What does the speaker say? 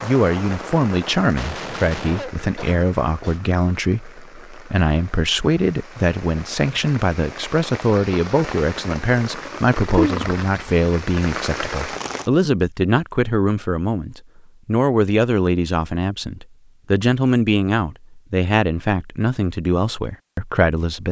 "You are uniformly charming," cried he, with an air of awkward gallantry, "and I am persuaded that when sanctioned by the express authority of both your excellent parents, my proposals will not fail of being acceptable." Elizabeth did not quit her room for a moment, nor were the other ladies often absent. The gentlemen being out, they had, in fact, nothing to do elsewhere, cried Elizabeth.